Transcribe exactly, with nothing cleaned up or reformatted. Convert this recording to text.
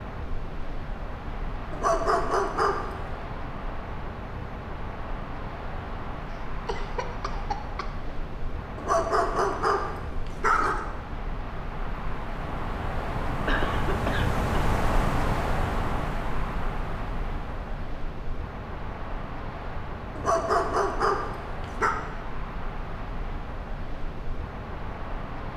(no speech)